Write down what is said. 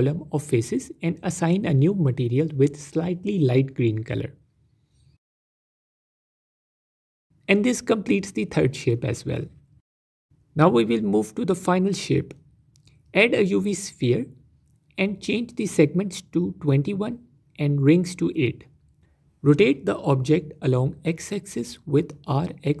column of faces and assign a new material with slightly light green color. And this completes the third shape as well. Now we will move to the final shape. Add a UV sphere and change the segments to 21 and rings to 8. Rotate the object along x-axis with Rx